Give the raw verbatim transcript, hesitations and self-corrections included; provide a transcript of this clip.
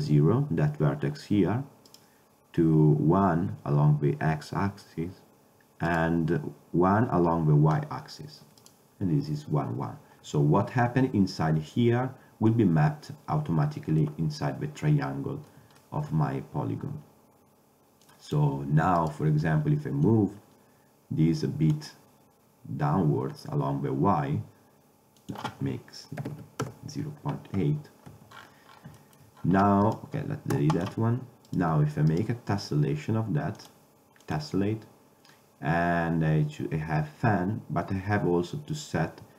zero, that vertex here, to one along the x-axis and one along the y-axis, and this is one, one. So what happened inside here will be mapped automatically inside the triangle of my polygon. So now, for example, if I move this a bit downwards along the y, that makes zero point eight. Now, okay, let's delete that one. Now if I make a tessellation of that, tessellate, and I, I have fan, but I have also to set